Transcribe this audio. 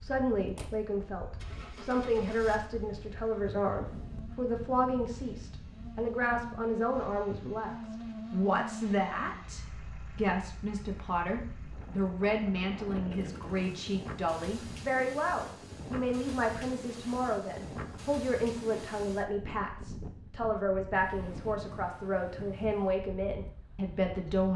Suddenly, Wakem felt something had arrested Mr. Tulliver's arm, for the flogging ceased, and the grasp on his own arm was relaxed. "What's that?" gasped Mr. Potter, the red mantling his gray cheek dully. "Very well. You may leave my premises tomorrow, then. Hold your insolent tongue and let me pass." Tulliver was backing his horse across the road to hem Wakem in. Had bet the dough